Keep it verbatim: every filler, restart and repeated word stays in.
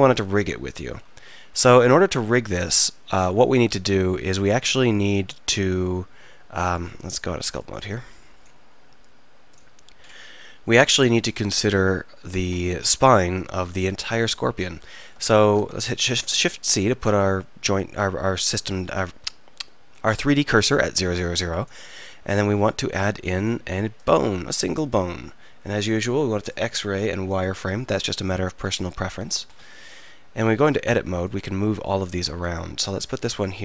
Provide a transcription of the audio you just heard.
wanted to rig it with you. So in order to rig this, uh, what we need to do is we actually need to, um, let's go out of sculpt mode here. We actually need to consider the spine of the entire scorpion. So let's hit Shift, Shift C to put our joint, our, our system, our, our three D cursor at zero, zero, zero, and then we want to add in a bone, a single bone. And as usual, we want it to X-ray and wireframe. That's just a matter of personal preference. And when we go into edit mode, we can move all of these around. So let's put this one here.